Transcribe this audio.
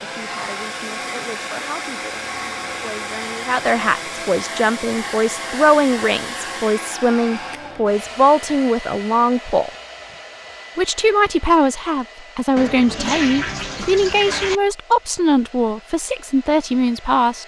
It was for happy boys. Boys running without their hats, boys jumping, boys throwing rings, boys swimming, boys vaulting with a long pole. Which two mighty powers have, as I was going to tell you, been engaged in a most obstinate war for 36 moons past.